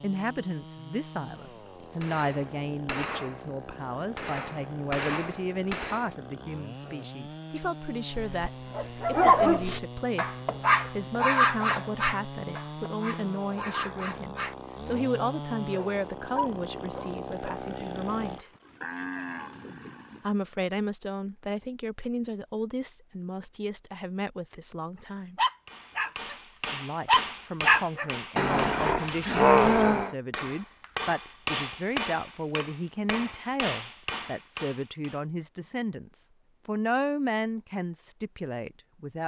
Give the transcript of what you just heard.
Inhabitants of this island can neither gain riches nor powers by taking away the liberty of any part of the human species. He felt pretty sure that, if this interview took place, his mother's account of what passed at it would only annoy and chagrin him, though he would all the time be aware of the colouring which it received by passing through her mind. I'm afraid I must own that I think your opinions are the oldest and mustiest I have met with this long time. Light from a conquering emperor on condition of mutual servitude, but it is very doubtful whether he can entail that servitude on his descendants. For no man can stipulate without